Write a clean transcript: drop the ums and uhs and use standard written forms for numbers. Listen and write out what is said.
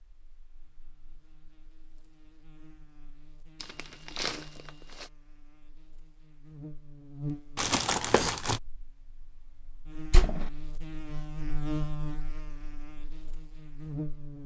(no speech)